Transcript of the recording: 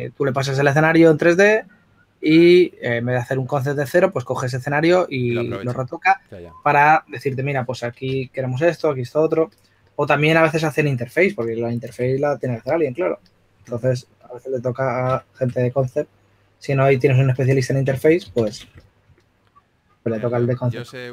Tú le pasas el escenario en 3D y en vez de hacer un concept de cero, pues coge ese escenario y lo retoca para decirte, mira, pues aquí queremos esto, aquí esto otro. O también a veces hacen interface, porque la interface la tiene que hacer alguien, claro. Entonces, a veces le toca a gente de concept. Si no, ahí tienes un especialista en interface, pues le toca el de concept.